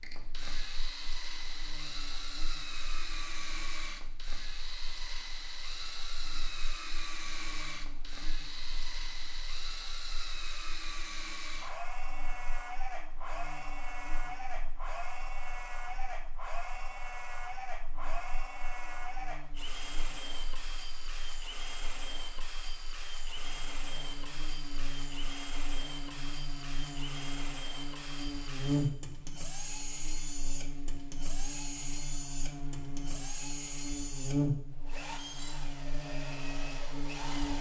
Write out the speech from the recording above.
(no speech)